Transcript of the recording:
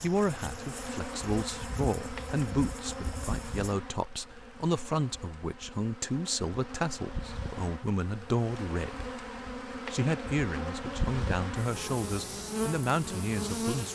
He wore a hat of flexible straw and boots with bright yellow tops, on the front of which hung 2 silver tassels the old woman adored red. She had earrings which hung down to her shoulders, and the mountaineers of